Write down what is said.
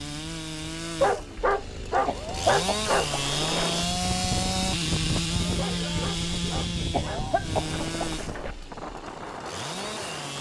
(no speech)